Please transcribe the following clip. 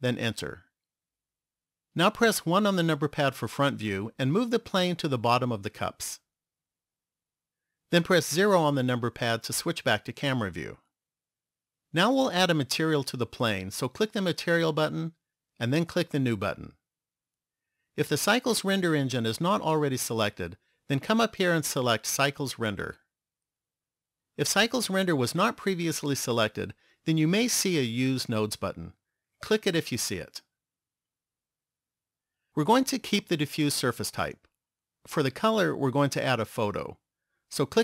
then enter. Now press 1 on the number pad for front view and move the plane to the bottom of the cups. Then press 0 on the number pad to switch back to camera view. Now we'll add a material to the plane, so click the Material button and then click the New button. If the Cycles Render Engine is not already selected, then come up here and select Cycles Render. If Cycles Render was not previously selected, then you may see a Use Nodes button. Click it if you see it. We're going to keep the diffuse surface type. For the color, we're going to add a photo. So click